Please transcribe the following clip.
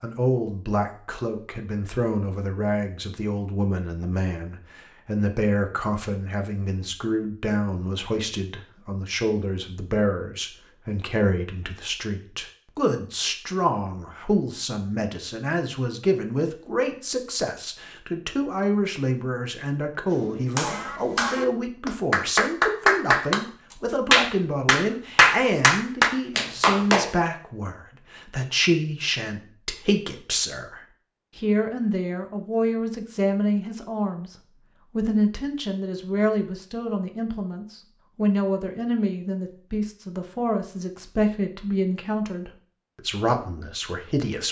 An old black cloak had been thrown over the rags of the old woman and the man, and the bare coffin, having been screwed down, was hoisted on the shoulders of the bearers and carried into the street. Good, strong, wholesome medicine, as was given with great success to 2 Irish labourers and a coal heaver only a week before. Sent them for nothing, with a blacking bottle in, and he sends back word that she shan't take it, sir." Here and there a warrior was examining his arms, with an attention that is rarely bestowed on the implements when no other enemy than the beasts of the forest is expected to be encountered. Its rottenness were hideous